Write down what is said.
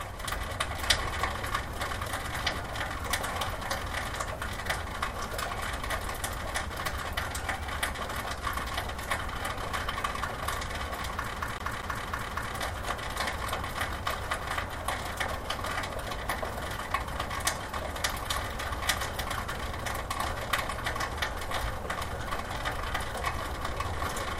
(no speech)